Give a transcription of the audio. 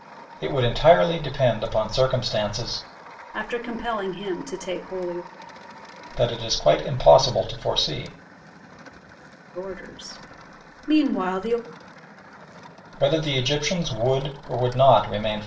It would entirely depend upon circumstances, after compelling him to take holy, that it is quite impossible to foresee. Orders. Meanwhile, whether the Egyptians would or would not remain